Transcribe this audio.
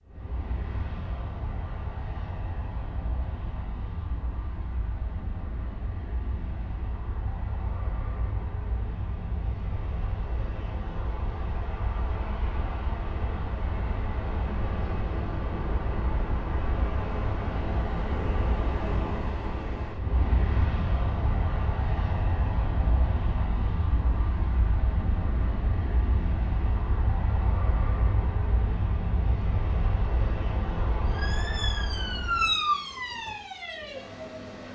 (no speech)